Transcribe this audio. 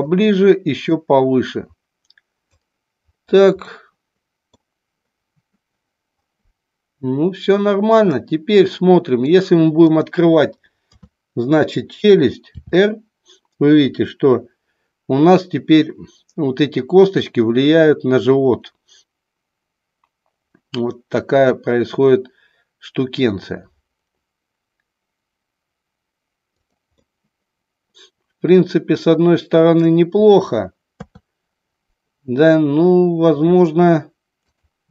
поближе, еще повыше. Так. Ну, все нормально. Теперь смотрим. Если мы будем открывать, значит, челюсть R, вы видите, что у нас теперь вот эти косточки влияют на живот. Вот такая происходит штукенция. В принципе, с одной стороны неплохо. Да, ну, возможно,